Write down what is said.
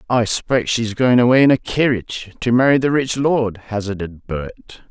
"I expect she's going away in a carriage to marry the rich lord," hazarded Bert.